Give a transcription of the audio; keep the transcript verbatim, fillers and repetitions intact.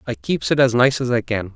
I keeps it as nice as I can.